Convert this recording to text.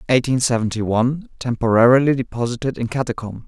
1871, temporarily deposited in catacomb.